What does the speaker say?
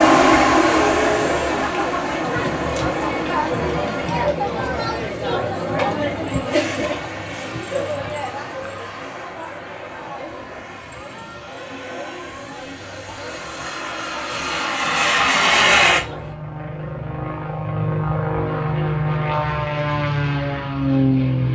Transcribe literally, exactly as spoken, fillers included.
(no speech)